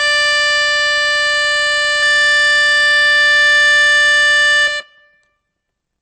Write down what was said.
(no speech)